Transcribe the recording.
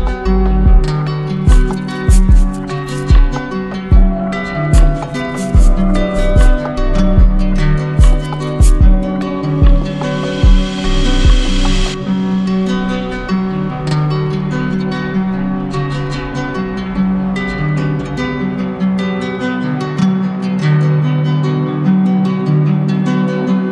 (no speech)